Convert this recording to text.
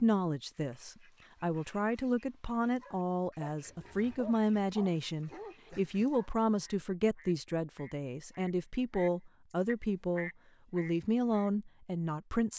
acknowledge this. I will try to look upon it all as a freak of my imagination. If you will promise to forget these dreadful days, and if other people, will leave me alone and not print